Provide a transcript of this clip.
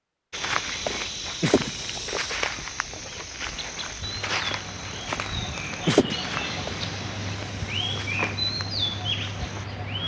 (no speech)